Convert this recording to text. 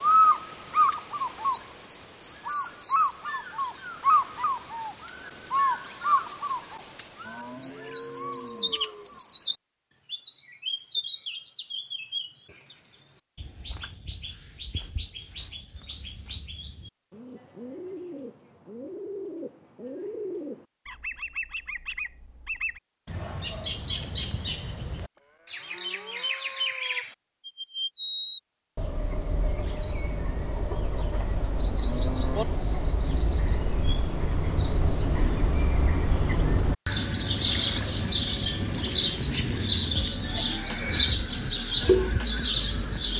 (no speech)